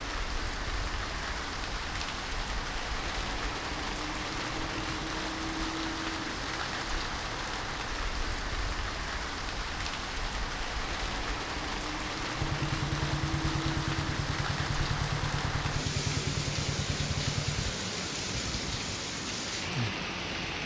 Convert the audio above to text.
mm